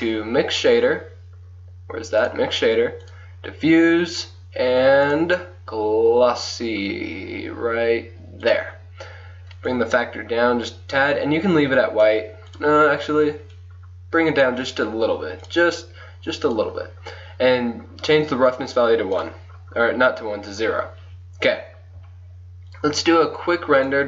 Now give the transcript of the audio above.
to Mix Shader. Where's that? Mix Shader, Diffuse, and Glossy right there. Bring the factor down just a tad, and you can leave it at white. Actually, bring it down just a little bit, just a little bit, and change the roughness value to 1, or not to 1, to 0. Okay, let's do a quick render